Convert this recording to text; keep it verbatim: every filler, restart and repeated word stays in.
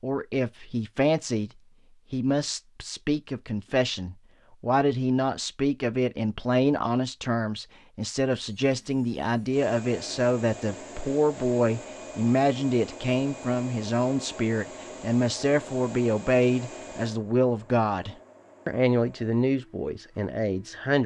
or if he fancied he must speak of confession, why did he not speak of it in plain, honest terms, instead of suggesting the idea of it so that the poor boy imagined it came from his own spirit, and must therefore be obeyed as the will of God? Annually to the newsboys and aides, hundreds